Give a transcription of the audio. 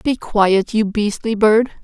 Be quiet, you beastly bird.